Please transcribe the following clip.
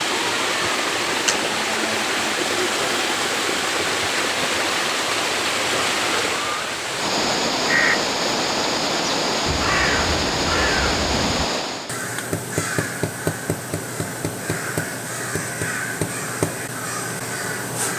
(no speech)